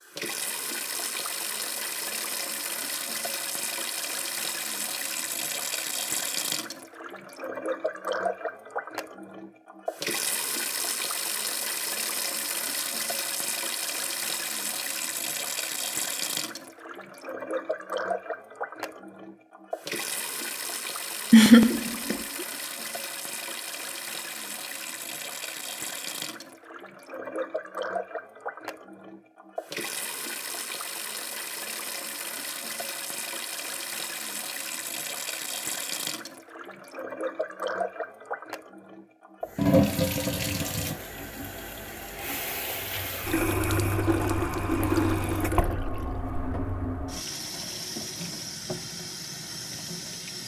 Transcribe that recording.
(no speech)